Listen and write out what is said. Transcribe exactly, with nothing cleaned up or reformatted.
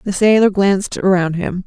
The sailor glanced around him.